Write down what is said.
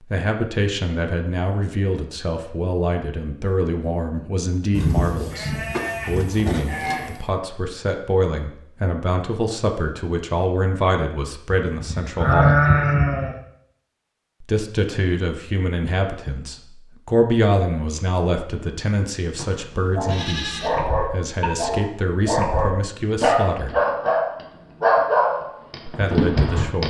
The habitation that had now revealed itself well-lighted and thoroughly warm was indeed marvelous. Towards evening, the pots were set boiling, and a bountiful supper to which all were invited was spread in the central hall. Destitute of human inhabitants, Gourbi Island was now left to the tenancy of such birds and beasts as had escaped their recent promiscuous slaughter. That led to the shore.